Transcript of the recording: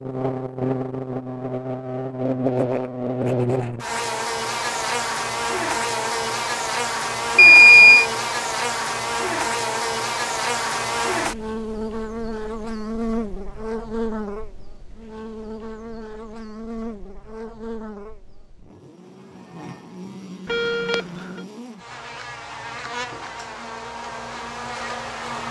(no speech)